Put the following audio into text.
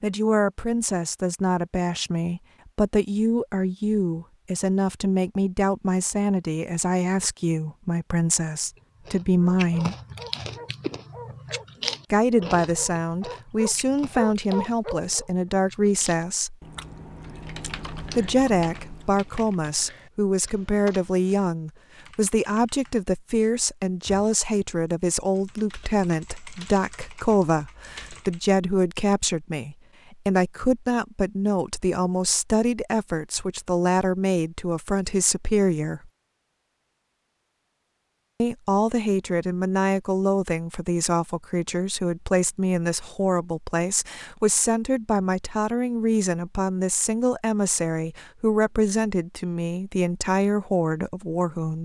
That you are a princess does not abash me, but that you are you is enough to make me doubt my sanity as I ask you, my princess, to be mine." Guided by the sound, we soon found him helpless in a dark recess. The Jeddak, Barcomas, who was comparatively young, was the object of the fierce and jealous hatred of his old lieutenant, Dak Kova, the Jed who had captured me, and I could not but note the almost studied efforts which the latter made to affront his superior. All the hatred and maniacal loathing for these awful creatures who had placed me in this horrible place was centered by my tottering reason upon this single emissary who represented to me the entire horde of Warhoons.